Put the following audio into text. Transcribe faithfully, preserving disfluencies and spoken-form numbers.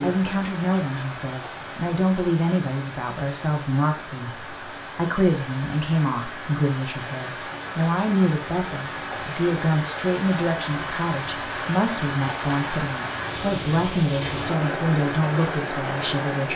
I've encountered no one, he said, and I don't believe anybody's about but ourselves and Locksley. I quitted him and came off, concluded Richard Hare. Now I knew that Bethel, if he had gone straight in the direction of the cottage, must have met Thorn Fittler. What a blessing it is the servants' windows don't look this way, shivered Richard.